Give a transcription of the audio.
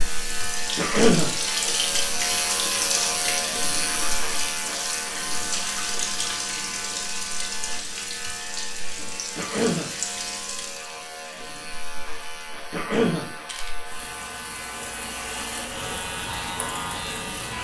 (no speech)